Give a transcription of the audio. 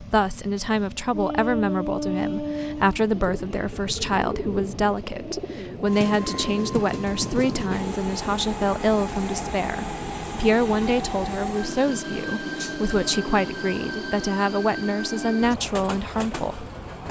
thus in a time of trouble ever memorable to him, after the birth of their first child, who was delicate, when they had to change the wet nurse 3 times and Natásha fell ill from despair. Pierre one day told her of Rousseau's view, with which he quite agreed, that to have a wet nurse is unnatural and harmful.